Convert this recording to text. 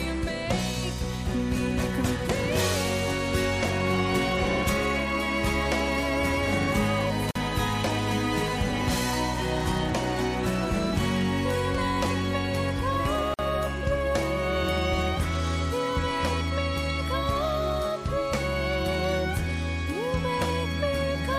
(no speech)